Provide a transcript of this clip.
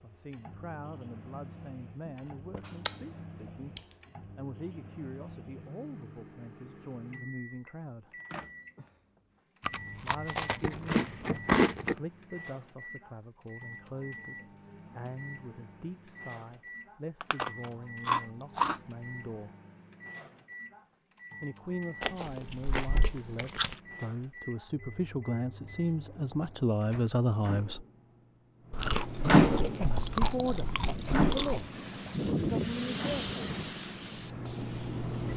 By seeing the crowd and the blood-stained man, the workmen ceased speaking, and with eager curiosity all the bookmakers joined the moving crowd. Barnabas Gizmo flicked the dust off the clavichord and closed it, and with a deep sigh left the drawing-room and locked its main door. In a queenless hive no life is left, though to a superficial glance it seems as much alive as other hives. I must keep order. Have a look. What have we got in the address?